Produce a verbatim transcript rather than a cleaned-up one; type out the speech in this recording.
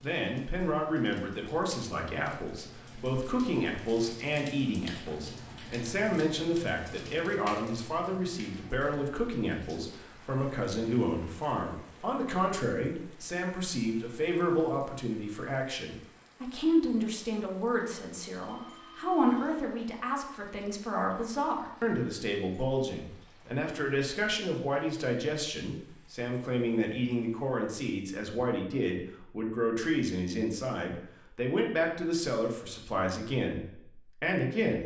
Then Penrod remembered that horses like apples, both cooking apples and eating apples, and Sam mentioned the fact that every autumn his father received a barrel of cooking apples from a cousin who owned a farm. On the contrary, Sam perceived a favorable opportunity for action. "I can't understand a word," said Cyril. "How on earth are we to ask for things for our bazaar?" He turned to the stable bulging, and after a discussion of Whitey's digestion, Sam claiming that eating the core and seeds, as Whitey did, would grow trees in his inside, they went back to the cellar for supplies again. And again.